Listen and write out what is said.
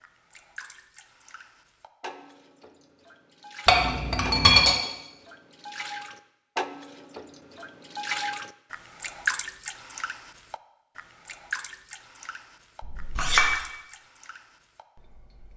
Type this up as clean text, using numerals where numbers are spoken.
(no speech)